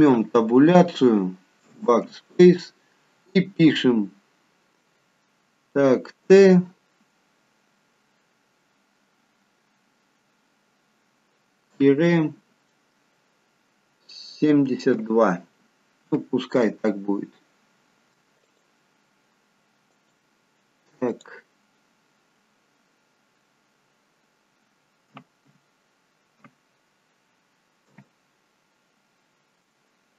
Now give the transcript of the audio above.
Берем табуляцию, backspace и пишем так, Т. -72. Ну, пускай так будет. Так.